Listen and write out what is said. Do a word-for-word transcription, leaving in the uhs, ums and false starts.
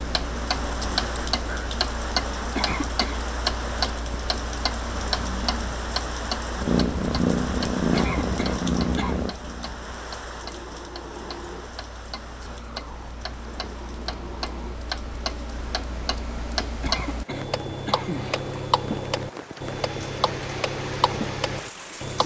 (no speech)